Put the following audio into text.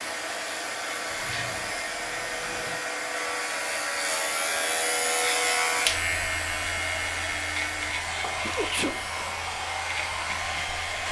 (no speech)